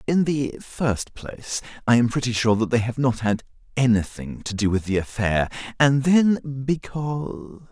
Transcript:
In the first place, I am pretty sure that they have not had anything to do with the affair, and then because...